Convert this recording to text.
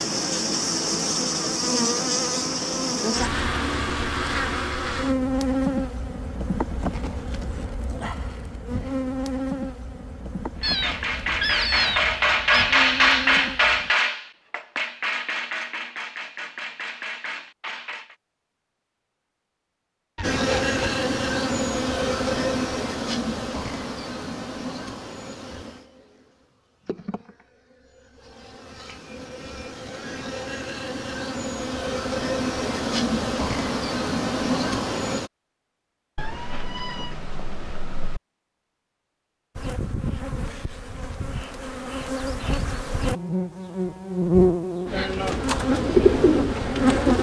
(no speech)